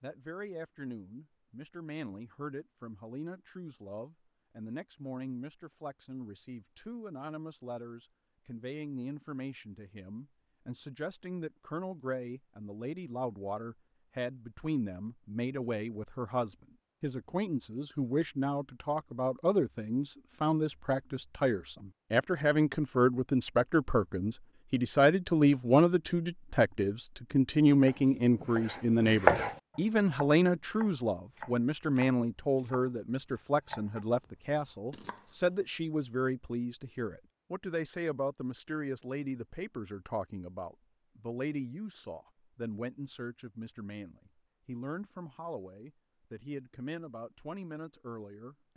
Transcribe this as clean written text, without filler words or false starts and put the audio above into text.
That very afternoon Mr. Manley heard it from Helena Truslove, and the next morning Mr. Flexen received 2 anonymous letters conveying the information to him, and suggesting that Colonel Grey and the Lady Loudwater had, between them, made away with her husband. His acquaintances, who wished now to talk about other things, found this practice tiresome. After having conferred with Inspector Perkins, he decided to leave one of the 2 detectives to continue making inquiries in the neighborhood. Even Helena Truslove, when Mr. Manley told her that Mr. Flexen had left the castle, said that she was very pleased to hear it. "What do they say about the mysterious lady the papers are talking about? The lady you saw?" Then went in search of Mr. Manley. He learned from Holloway that he had come in about 20 minutes earlier,